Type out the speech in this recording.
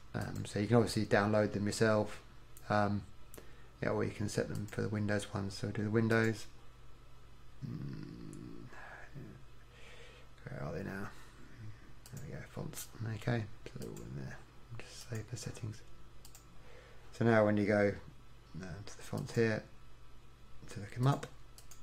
So you can obviously download them yourself, or you can set them for the Windows ones. So do the Windows. Where are they now? There we go, fonts. Okay, so they're all in there. Just save the settings. So now when you go to the fonts here, to look them up,